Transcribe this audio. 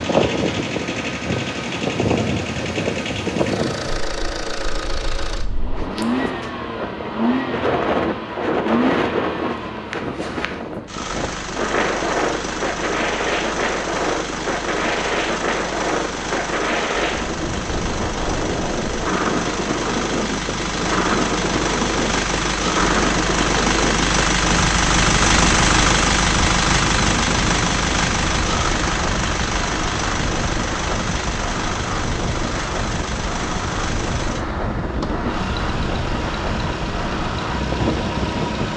(no speech)